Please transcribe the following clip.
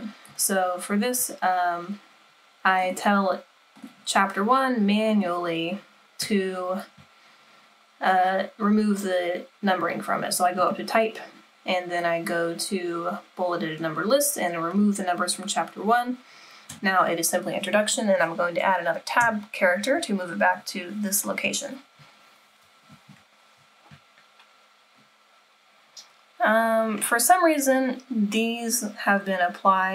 So for this, I tell chapter 1 manually to remove the numbering from it. So I go up to type, and then I go to bulleted number lists and remove the numbers from chapter 1. Now it is simply introduction, and I'm going to add another tab character to move it back to this location. For some reason, these have been applied